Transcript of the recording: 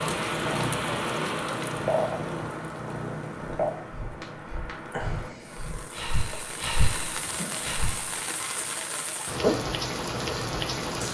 (no speech)